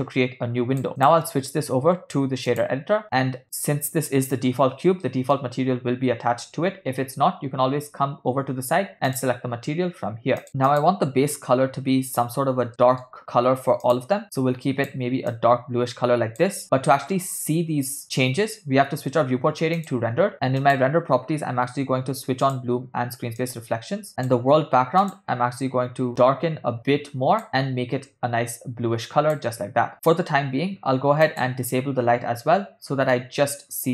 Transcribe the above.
to create a new window. Now I'll switch this over to the shader editor, and since this is the default cube, the default material will be attached to it. If it's not, you can always come over to the side and select the material from here. Now I want the base color to be some sort of a dark color for all of them, so we'll keep it maybe a dark bluish color like this. But to actually see these changes, we have to switch our viewport shading to rendered, and in my render properties, I'm actually going to switch on bloom and screen space reflections, and the world background I'm actually going to darken a bit more and make it a nice bluish color just like that. For the time being, I'll go ahead and disable the light as well so that I just see